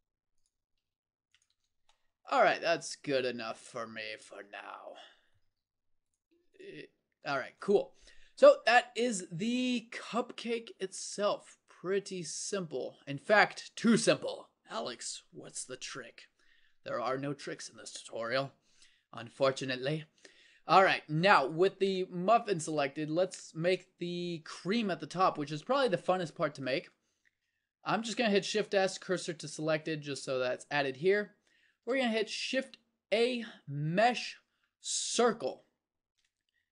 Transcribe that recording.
Alright, that's good enough for me for now. Alright, cool. So that is the cupcake itself. Pretty simple. In fact, too simple. Alex, what's the trick? There are no tricks in this tutorial, unfortunately. Alright, now with the muffin selected, let's make the cream at the top, which is probably the funnest part to make. I'm just going to hit Shift-S, cursor to selected, just so that's added here. We're going to hit Shift-A, mesh, circle.